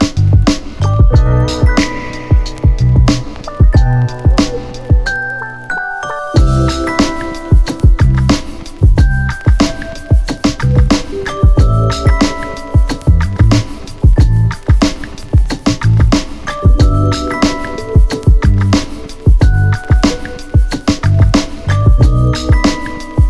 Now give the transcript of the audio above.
(no speech)